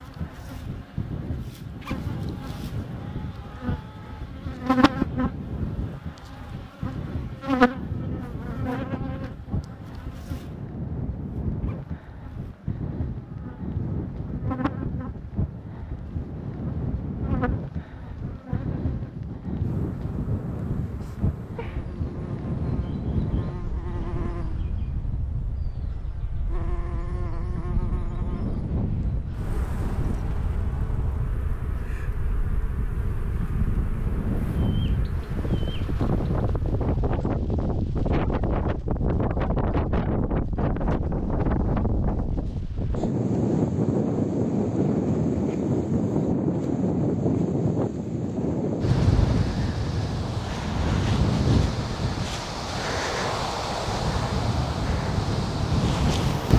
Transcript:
(no speech)